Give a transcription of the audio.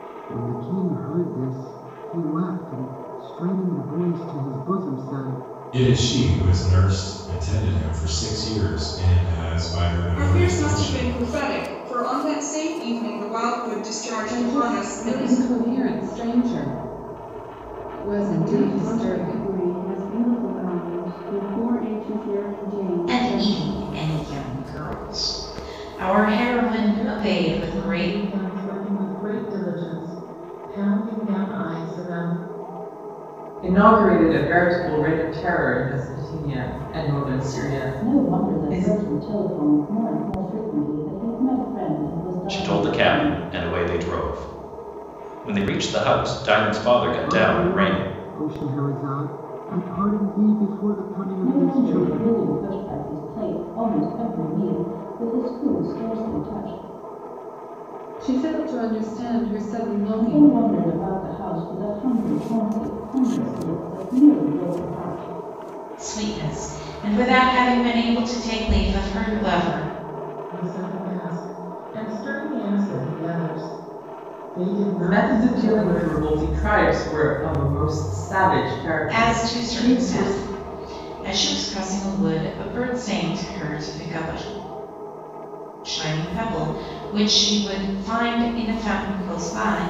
When the king heard this, he wept and, straining the boys to his bosom, said, "It is she who has nursed and tended him for 6 years, and has, by her fears must have been prophetic, for on that same evening the wildwood discharged upon us an incoherent stranger. It was indeed disturbing. Has beautiful eyes, with 4 anxious yearning days, and even any young girls. Our heroine obeyed with great diligence, pounding down eyes around. Inaugurated a veritable reign of terror in Mesopotamia and northern Syria. No wonder that Bertram telephoned more and more frequently that his mad friend was. She told the cabman, and away they drove. When they reached the house, Diamond's father got down and rang. O Scheherazade, I pardon thee before the coming of these children. William pushed back his plate almost every meal, with his food scarcely touched. She failed to understand her sudden longing. He wandered about the house with a hungry, look that nearly broke her heart. Sweetness, and without having been able to take leave of her lover. He suddenly asked, and sternly answered the others. The methods of dealing with revolting tribes were of a most savage character. As to circumstance, as she was crossing a wood, a bird sang to her to pick up a shining pebble, which she would find in a fountain close by.